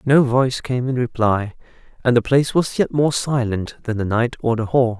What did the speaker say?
No voice came in reply, and the place was yet more silent than the night or the hall.